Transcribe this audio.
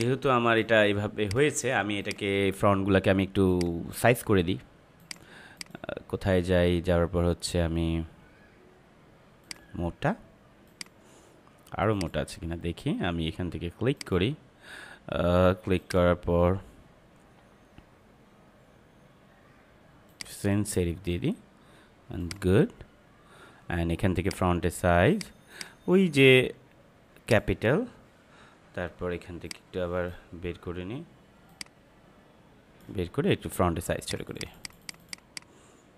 যেহেতু আমার এটা এইভাবে হয়েছে, আমি এটাকে ফ্রন্টগুলোকে আমি একটু সাইজ করে দিই। কোথায় যাই, যাওয়ার পর হচ্ছে আমি মোটা, আরও মোটা আছে কিনা দেখি। আমি এখান থেকে ক্লিক করি, ক্লিক করার পর সেন্স সেরিফ দিয়ে দিই, গুড। অ্যান্ড এখান থেকে ফ্রন্টের সাইজ ওই যে ক্যাপিটাল, তারপর এখান থেকে একটু আবার বের করে নিই, বের করে একটু ফ্রন্টের সাইজ ছোটো করে দিই।